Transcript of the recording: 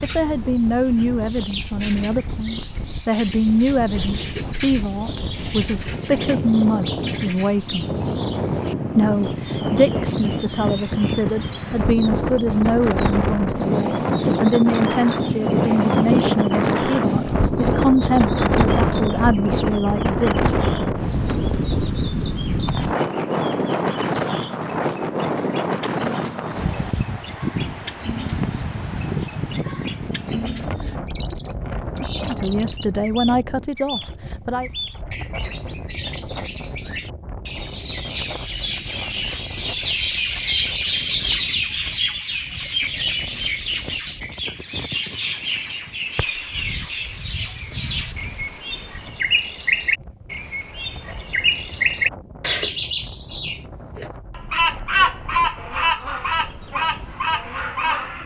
If there had been no new evidence on any other point, there had been new evidence that Thievaart was as thick as mud with Wakem. No, Dick's, Mr. Tulliver considered, had been as good as nowhere in point of way, and in the intensity of his indignation against Thievaart, his contempt for a baffled adversary like Dick. Yesterday when I cut it off, but I...